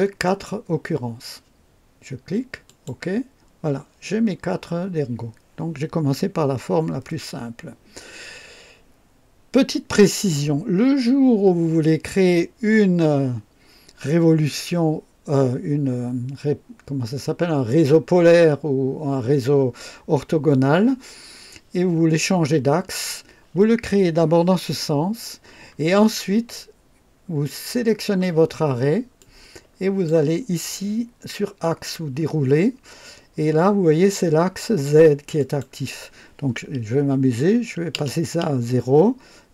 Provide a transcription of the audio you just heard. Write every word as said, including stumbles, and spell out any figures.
quatre occurrences. Je clique, OK. Voilà, j'ai mes quatre d'ergo. Donc j'ai commencé par la forme la plus simple. Petite précision, le jour où vous voulez créer une révolution, euh, une, comment ça s'appelle, un réseau polaire ou un réseau orthogonal, et vous voulez changer d'axe, vous le créez d'abord dans ce sens, et ensuite vous sélectionnez votre arrêt, et vous allez ici sur axe ou dérouler, et là vous voyez c'est l'axe Z qui est actif. Donc je vais m'amuser, je vais passer ça à zéro,